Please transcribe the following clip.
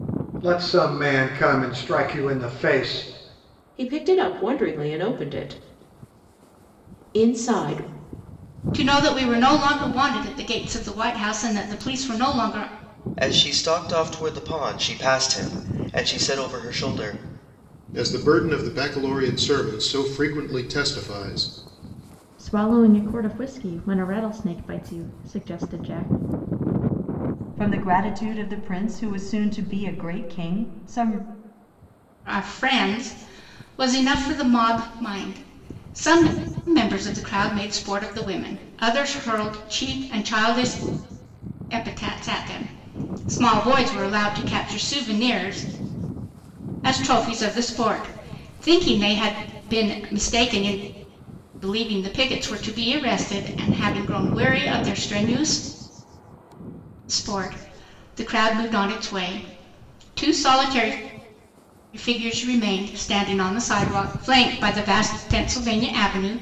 Let some man come and strike you in the face. He picked it up wonderingly and opened it. Inside. To know that we were no longer wanted at the gates of the White House and that the police were no longer... As she stalked off toward the pond, she passed him, and she said over her shoulder, As the burden of the baccalaureate sermon so frequently testifies. Swallowing a quart of whiskey when a rattlesnake bites you, suggested Jack. From the gratitude of the prince who was soon to be a great king, our friends, was enough for the mob mind. Some members of the crowd made sport of the women. Others hurled cheap and childish epithets at them. Small boys were allowed to capture souvenirs as trophies of the sport, thinking they had been mistaken in believing the pickets were to be arrested, and having grown weary of their strenuous sport, the crowd moved on its way. 2 solitary figures remained standing on the sidewalk, flanked by the vast Pennsylvania Avenue,